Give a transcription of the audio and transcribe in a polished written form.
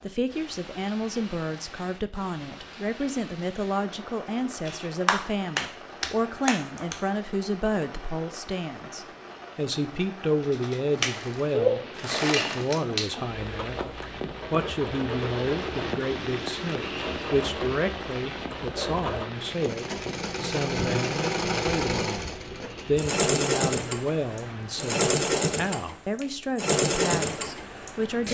The figures of animals and birds carved upon it represent the mythological ancestors of the family or clan in front of whose abode the pole stands. As he peeped over the edge of the well to see if the water was high enough, what should he behold but a great big snake, which directly it saw him said, "Son of Adam, wait a minute." Then it came out of the well and said, "How?" Every stroke of the paddles, which are